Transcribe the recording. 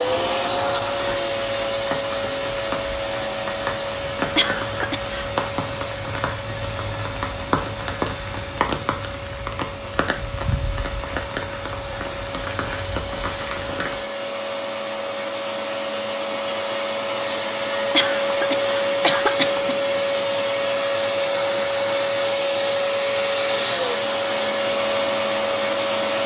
(no speech)